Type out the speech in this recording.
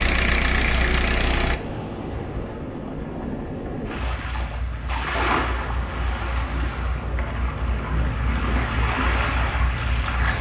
(no speech)